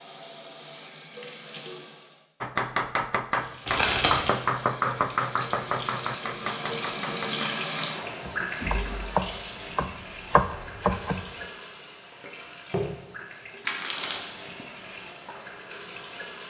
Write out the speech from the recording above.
(no speech)